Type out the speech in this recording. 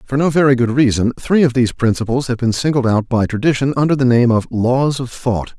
For no very good reason, 3 of these principles have been singled out by tradition under the name of laws of thought.